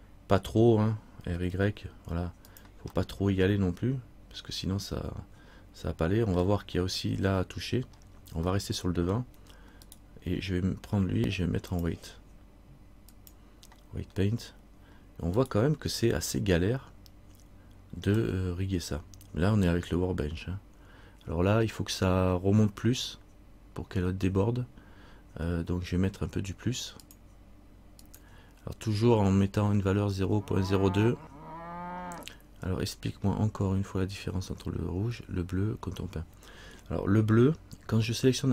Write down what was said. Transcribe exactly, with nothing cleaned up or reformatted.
pas trop, hein, R Y, voilà, faut pas trop y aller non plus, parce que sinon ça ça va pas aller. On va voir qu'il y a aussi là à toucher. On va rester sur le devant, et je vais me prendre lui et je vais me mettre en weight. Weight paint. Et on voit quand même que c'est assez galère de euh, riguer ça. Là on est avec le workbench, hein. Alors là il faut que ça remonte plus pour qu'elle déborde, euh, donc je vais mettre un peu du plus. Alors toujours en mettant une valeur zéro virgule zéro deux. Alors explique-moi encore une fois la différence entre le rouge, le bleu, coton peint. Alors le bleu, quand je sélectionne